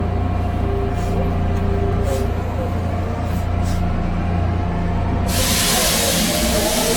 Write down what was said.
(no speech)